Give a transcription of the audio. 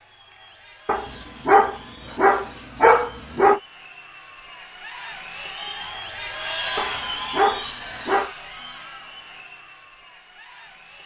(no speech)